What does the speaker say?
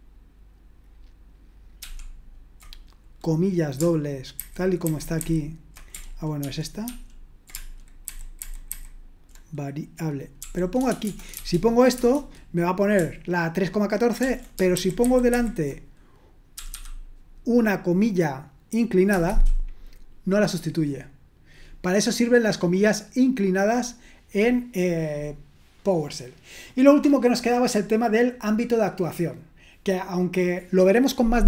comillas dobles, tal y como está aquí. Ah, bueno, es esta. Variable. Pero pongo aquí, si pongo esto, me va a poner la 3,14, pero si pongo delante una comilla inclinada, no la sustituye. Para eso sirven las comillas inclinadas en PowerShell. Y lo último que nos quedaba es el tema del ámbito de actuación, que aunque lo veremos con más